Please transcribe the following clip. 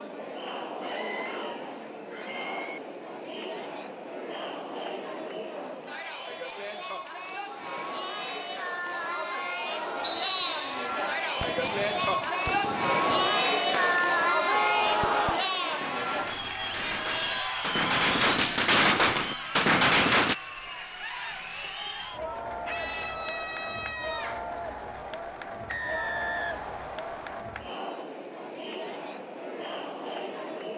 (no speech)